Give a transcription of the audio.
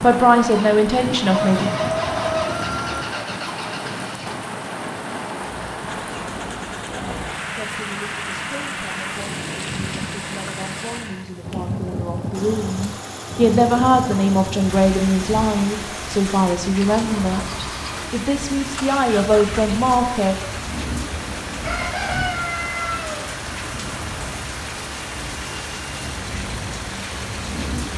But Bryce had no intention of moving. He had never heard the name of John Graham in his life, so far as he remembered. Did this meet the eye of old friend Marco?